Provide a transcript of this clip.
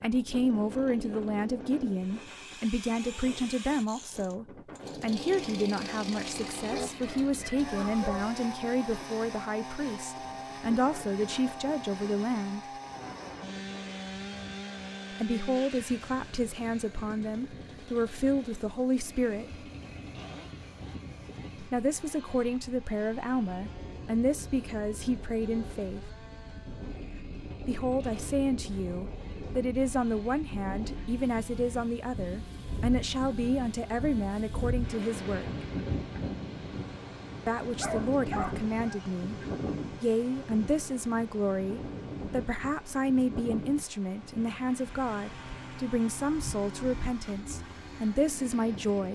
And he came over into the land of Gideon, and began to preach unto them also. And here he did not have much success, for he was taken and bound and carried before the high priest, and also the chief judge over the land. And behold, as he clapped his hands upon them, they were filled with the Holy Spirit. Now this was according to the prayer of Alma, and this because he prayed in faith. Behold, I say unto you, that it is on the one hand, even as it is on the other, and it shall be unto every man according to his work. That which the Lord hath commanded me, yea, and this is my glory, that perhaps I may be an instrument in the hands of God, to bring some soul to repentance, and this is my joy.